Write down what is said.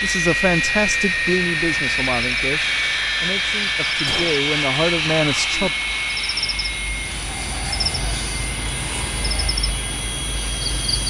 This is a fantastic gloomy business, O Marvin Fish. An incident of today when the heart of man is troubled.